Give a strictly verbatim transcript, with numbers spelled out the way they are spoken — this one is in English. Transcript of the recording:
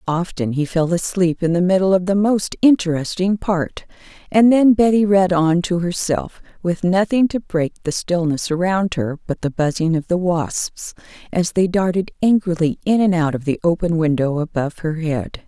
Often he fell asleep in the middle of the most interesting part, and then Betty read on to herself, with nothing to break the stillness around her but the buzzing of the wasps as they darted angrily in and out of the open window above her head.